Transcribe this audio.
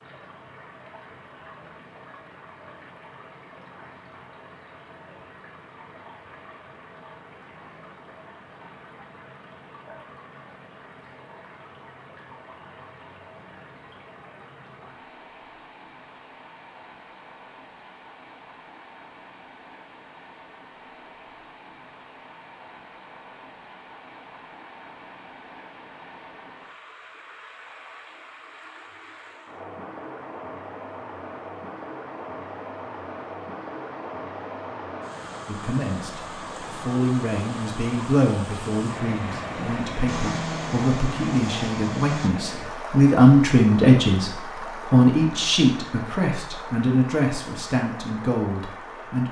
It commenced. The falling rain was being blown before the breeze, white paper of a peculiar shade of whiteness, with untrimmed edges. On each sheet a crest and an address were stamped in gold, and